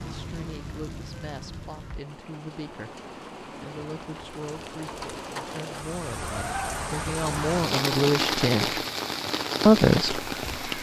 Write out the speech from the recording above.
The stringy, glucose mass plopped into the beaker, and the liquid swirled briefly and turned more of it, taking on more of a bluish tint. Others